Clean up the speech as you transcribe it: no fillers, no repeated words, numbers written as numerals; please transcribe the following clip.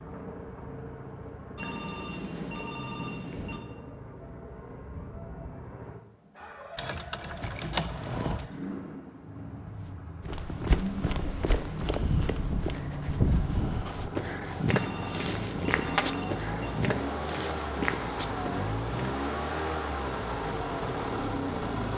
(no speech)